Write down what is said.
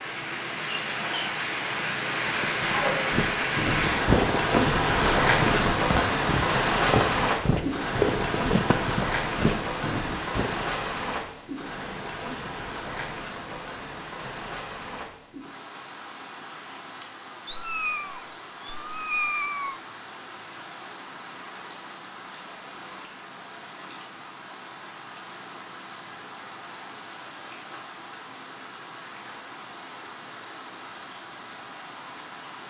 (no speech)